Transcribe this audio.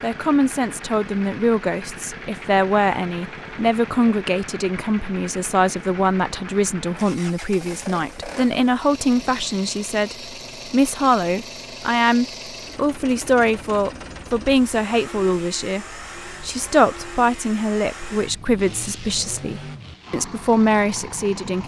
Their common sense told them that real ghosts, if there were any, never congregated in companies the size of the one that had risen to haunt them the previous night. Then in a halting fashion she said, "Miss Harlow, I am awfully sorry for being so hateful all this year." She stopped, biting her lip, which quivered suspiciously. It's before Mary succeeded in